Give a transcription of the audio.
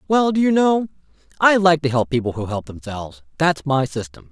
Well, do you know, I like to help people who help themselves. That's my system.